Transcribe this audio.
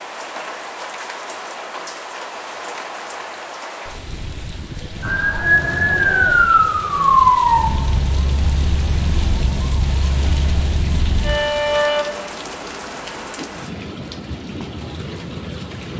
(no speech)